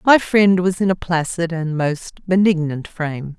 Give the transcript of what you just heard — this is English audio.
My friend was in a placid and most benignant frame.